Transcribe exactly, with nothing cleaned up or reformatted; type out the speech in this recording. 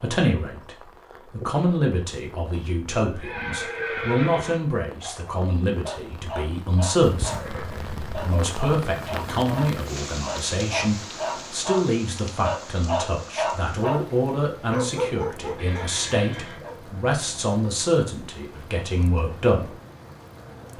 At any rate, the common liberty of the utopians will not embrace the common liberty to be uncertain. The most perfect economy of organisation still leaves the fact untouched that all order and security in a state rests on the certainty of getting work done.